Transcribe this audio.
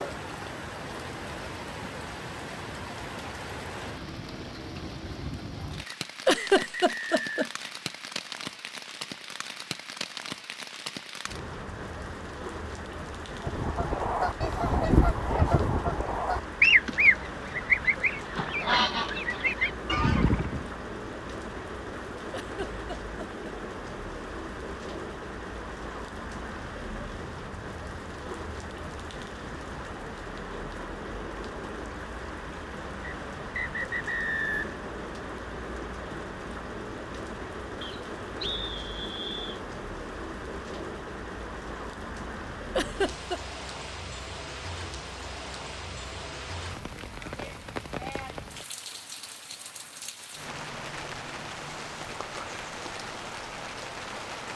(no speech)